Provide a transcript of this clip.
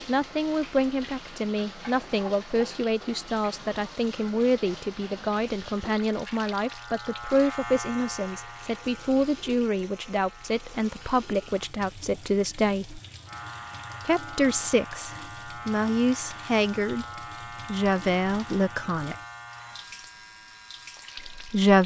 Nothing will bring him back to me, nothing will persuade Eustace that I think him worthy to be the guide and companion of my life, but the proof of his innocence, set before the jury which doubts it, and the public which doubts it to this day. Chapter 6. Marius haggard, Javert laconic.